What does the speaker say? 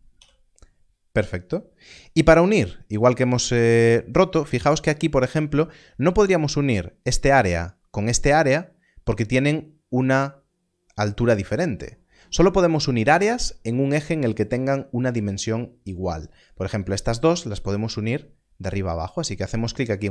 Perfecto. Y para unir, igual que hemos roto, fijaos que aquí, por ejemplo, no podríamos unir este área con este área porque tienen una altura diferente. Solo podemos unir áreas en un eje en el que tengan una dimensión igual. Por ejemplo, estas dos las podemos unir de arriba a abajo, así que hacemos clic aquí